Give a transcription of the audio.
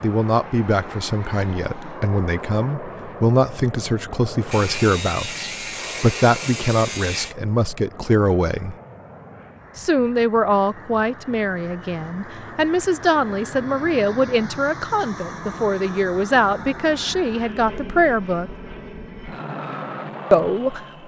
They will not be back for some time yet, and when they come, we'll not think to search closely for us hereabouts. But that we cannot risk, and must get clear away." Soon they were all quite merry again, and Mrs. Donnelly said Maria would enter a convent before the year was out because she had got the prayer book. "Oh,